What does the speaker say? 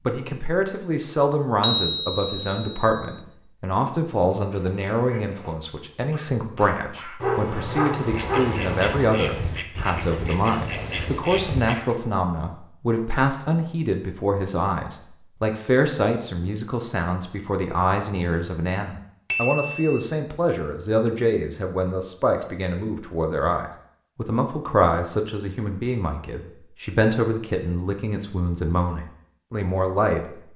but he comparatively seldom rises above his own department, and often falls under the narrowing influence which any single branch, when pursued to the exclusion of every other, has over the mind. The course of natural phenomena would have passed unheeded before his eyes, like fair sights or musical sounds before the eyes and ears of an animal. I want to feel the same pleasure as the other jays had when those spikes began to move toward their eyes. With a muffled cry, such as a human being might give, she bent over the kitten, licking its wounds and moaning. More light